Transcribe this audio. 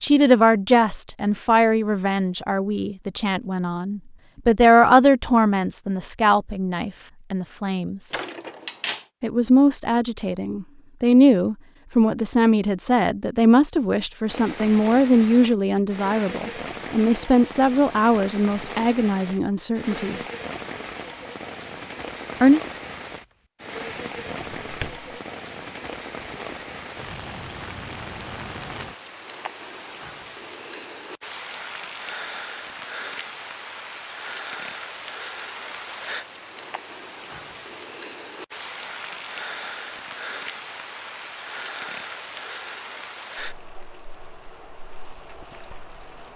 Cheated of our jest and fiery revenge are we, the chant went on. But there are other torments than the scalping knife and the flames. It was most agitating. They knew, from what the Samite had said, that they must have wished for something more than usually undesirable, and they spent several hours in most agonizing uncertainty. Ernie?